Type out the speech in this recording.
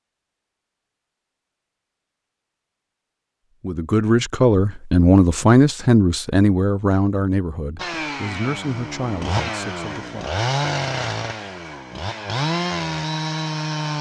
With a good rich color and one of the finest hen roosts anywhere around our neighborhood, was nursing her child at 6 of the clock.